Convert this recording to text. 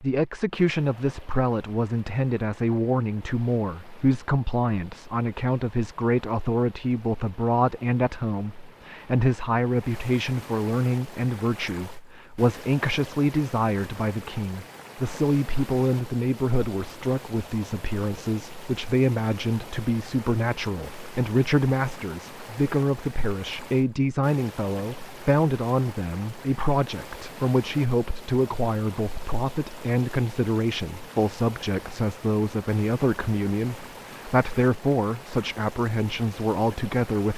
The execution of this prelate was intended as a warning to more, whose compliance, on account of his great authority both abroad and at home, and his high reputation for learning and virtue, was anxiously desired by the king. The silly people in the neighborhood were struck with these appearances, which they imagined to be supernatural, and Richard Masters, vicar of the parish, a designing fellow, founded on them a project from which he hoped to acquire both profit and consideration, full subjects as those of any other communion, that therefore such apprehensions were altogether with